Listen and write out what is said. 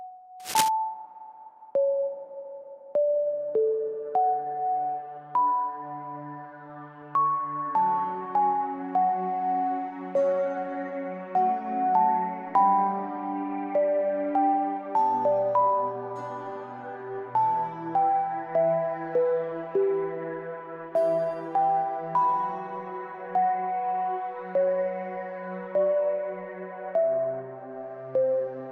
(no speech)